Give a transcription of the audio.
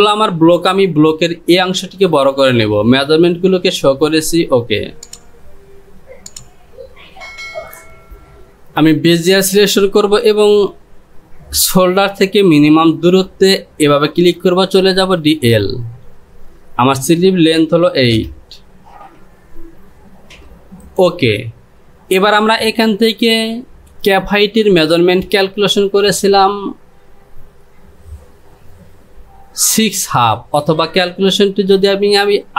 আমার ব্লক আমি ব্লকের এই অংশটিকে বড় করে নেব মেজারমেন্টগুলোকে শো করেছি ওকে আমি বেজিয়ার সিলেকশন করব এবং শোল্ডার থেকে মিনিমাম দূরত্বে এভাবে ক্লিক করব চলে যাব ডিএল আমার স্লিভ লেন্থ হলো 8 ওকে এবার আমরা এখান থেকে ক্যাপ হাইটের মেজারমেন্ট ক্যালকুলেশন করেছিলাম 6.5 অথবা ক্যালকুলেশনটি যদি আমি